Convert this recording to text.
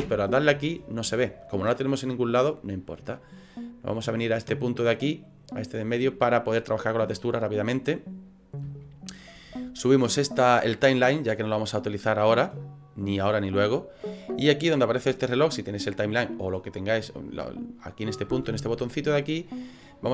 pero al darle aquí no se ve. Como no la tenemos en ningún lado, no importa. Vamos a venir a este punto de aquí, a este de en medio, para poder trabajar con la textura rápidamente. Subimos el timeline, ya que no lo vamos a utilizar ahora ni luego. Y aquí donde aparece este reloj, si tenéis el timeline o lo que tengáis, aquí en este punto, en este botoncito de aquí, vamos